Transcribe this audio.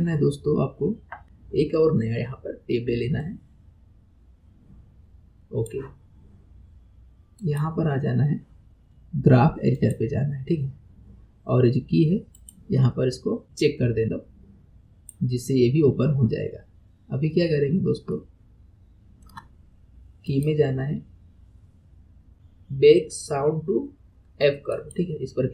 है दोस्तों, आपको एक और नया यहाँ पर टेप ले लेना है। ओके, यहाँ पर आ जाना है, ग्राफ एडिटर पे जाना है, ठीक है। और जो की है यहाँ पर इसको चेक कर दे दो, जिससे ये भी ओपन हो जाएगा। अभी क्या करेंगे दोस्तों, की में जाना है, back sound to F curve, ठीक है, इस पर